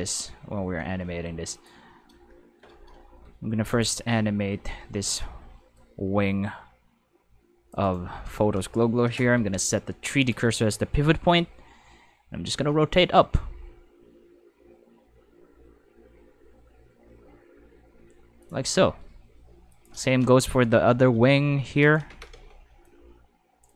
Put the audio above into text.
this when we're animating this. I'm gonna first animate this wing of Photos Glow here. I'm gonna set the 3D cursor as the pivot point. I'm just gonna rotate up. Like so. Same goes for the other wing here.